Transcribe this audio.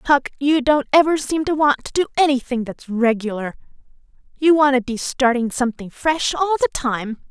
Huck, you don't ever seem to want to do anything that's regular. You want to be starting something fresh all the time.